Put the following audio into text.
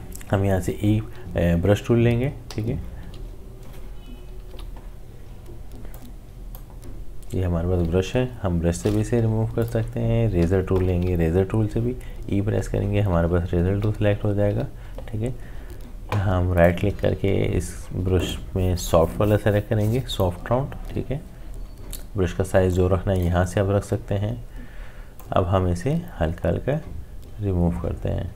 हम यहाँ से ई ब्रश टूल लेंगे, ठीक है। ये हमारे पास ब्रश है, हम ब्रश से भी इसे रिमूव कर सकते हैं। रेज़र टूल लेंगे, रेज़र टूल से भी ई प्रेस करेंगे, हमारे पास रेज़र टूल सेलेक्ट हो जाएगा, ठीक है। यहाँ हम राइट क्लिक करके इस ब्रश में सॉफ्ट वाला सेलेक्ट करेंगे, सॉफ्ट राउंड, ठीक है। ब्रश का साइज़ जो रखना है यहाँ से आप रख सकते हैं। अब हम इसे हल्का हल्का रिमूव करते हैं।